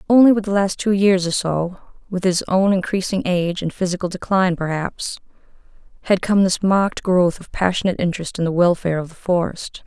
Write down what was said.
Only with the last 2 years or so, with his own increasing age and physical decline perhaps, had come this marked growth of passionate interest in the welfare of the forest.